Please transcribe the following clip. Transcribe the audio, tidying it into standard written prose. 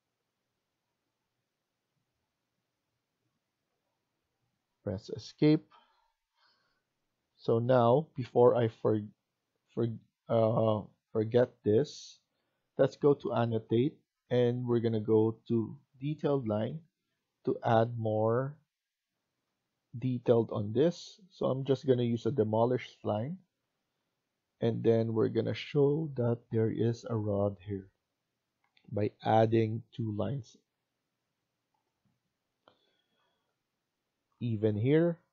Press escape. So now, before I forget this, let's go to annotate, and we're gonna go to detailed line to add more detailed on this. So I'm just gonna use a demolished line, and then we're gonna show that there is a rod here by adding 2 lines. Even here,